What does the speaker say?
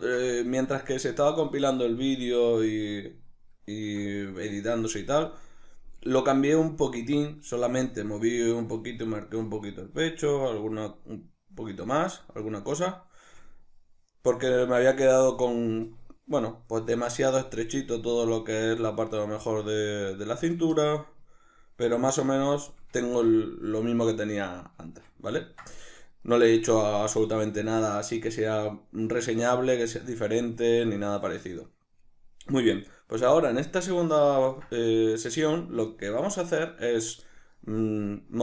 mientras que se estaba compilando el vídeo y editándose y tal, lo cambié un poquitín, solamente moví un poquito y marqué un poquito el pecho, un poquito más, alguna cosa, porque me había quedado con, bueno, pues demasiado estrechito todo lo que es la parte a lo mejor de la cintura, pero más o menos tengo lo mismo que tenía antes, ¿vale? No le he hecho absolutamente nada así que sea reseñable, que sea diferente, ni nada parecido. Muy bien, pues ahora en esta segunda sesión lo que vamos a hacer es